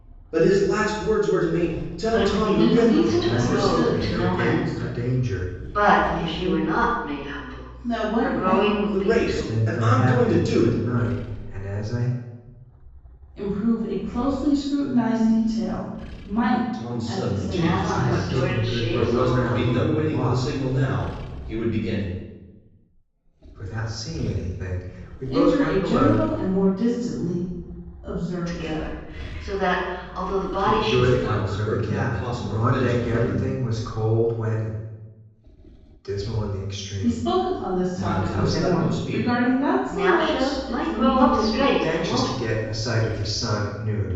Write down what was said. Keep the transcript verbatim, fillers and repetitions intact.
But his last words were to me, tell Tom you can the danger. But if you were not made humble, no, what growing the race, and I'm going to do it. Tonight. And as I improve a closely scrutinized detail, might on sudden chances. If it wasn't to be done waiting for the signal now, he would begin. Without seeing anything, we both enter a general and more distantly observe together. So that although the body should not observe on deck, everything was cold, wet, and dismal in the extreme. He spoke upon this topic regarding not so much. Now, might grow up straight. Anxious to get a sight of the sun at noon.